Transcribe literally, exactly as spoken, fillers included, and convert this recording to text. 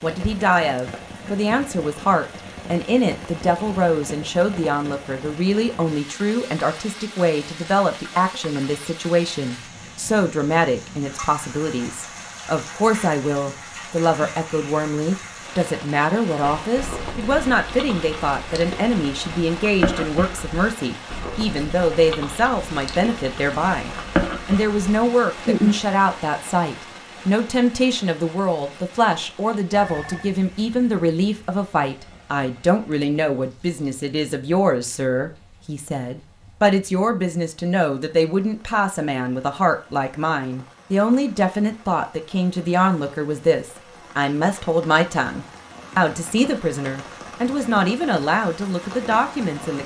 What did he die of? For the answer was heart, and in it the devil rose and showed the onlooker the really only true and artistic way to develop the action in this situation, so dramatic in its possibilities. Of course I will, the lover echoed warmly. Does it matter what office? It was not fitting, they thought, that an enemy should be engaged in works of mercy, even though they themselves might benefit thereby. And there was no work that would shut out that sight, no temptation of the world, the flesh, or the devil to give him even the relief of a fight. I don't really know what business it is of yours, sir, he said, but it's your business to know that they wouldn't pass a man with a heart like mine. The only definite thought that came to the onlooker was this: I must hold my tongue. Out to see the prisoner, and was not even allowed to look at the documents in the